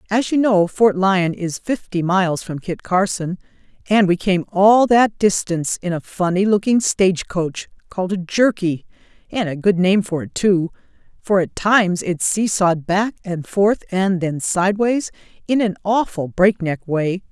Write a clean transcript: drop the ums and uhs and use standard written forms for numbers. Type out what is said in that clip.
As you know, Fort Lyon is 50 miles from Kit Carson, and we came all that distance in a funny-looking stagecoach called a jerky, and a good name for it, too, for at times it seesawed back and forth and then sideways in an awful breakneck way